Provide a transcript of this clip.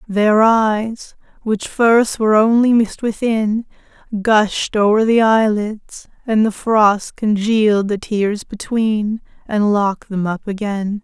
Their eyes, which first were only mist within, gushed over the eyelids, and the frost congealed the tears between, and locked them up again.